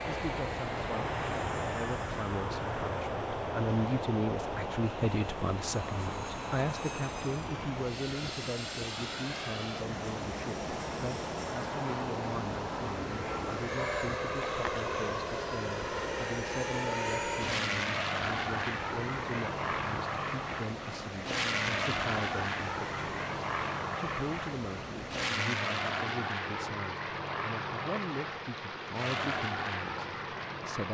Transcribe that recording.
These people are found above wherever clamourous encouragement and a mutiny was actually headed by the settlement. I asked the captain if he were willing to venture with these hands on board the ship, but, after many a why not sign, I did not think it was proper for us to sail, having 7 men left behind, and it was important enough for us to keep them asleep, not to tire them with victuals. I took hold of the monkey, and he held up the rigging beside me, and after one look he could hardly contain himself. Said